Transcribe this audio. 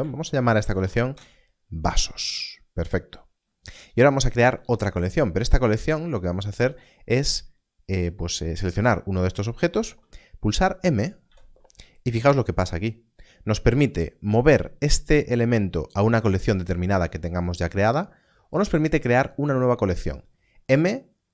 Vamos a llamar a esta colección vasos. Perfecto. Y ahora vamos a crear otra colección, pero esta colección lo que vamos a hacer es seleccionar uno de estos objetos, pulsar M y fijaos lo que pasa aquí. Nos permite mover este elemento a una colección determinada que tengamos ya creada o nos permite crear una nueva colección. M